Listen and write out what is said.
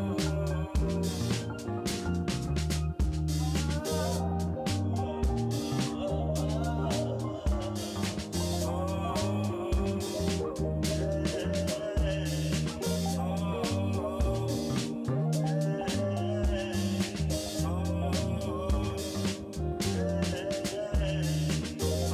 (no speech)